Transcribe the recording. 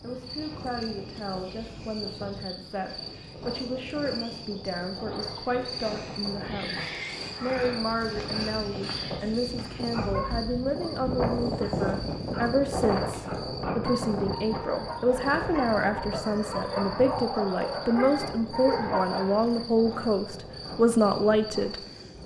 It was too cloudy to tell just when the sun had set, but she was sure it must be down, for it was quite dark in the house. Mary, Margaret, and Nellie, and Mrs. Campbell had been living on the Lucifer ever since the preceding April. It was half an hour after sunset, and the Big Dipper light, the most important one along the whole coast, was not lighted.